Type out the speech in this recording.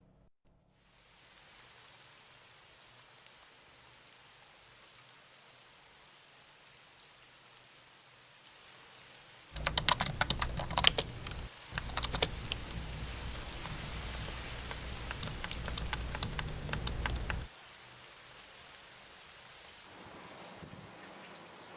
(no speech)